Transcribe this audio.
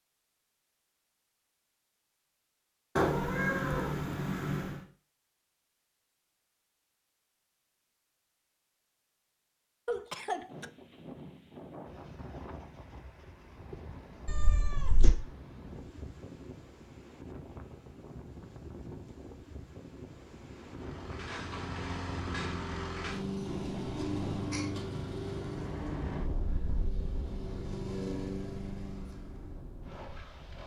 (no speech)